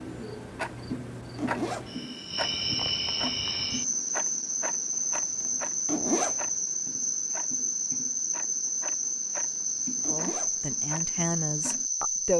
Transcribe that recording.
Than Aunt Hannah's.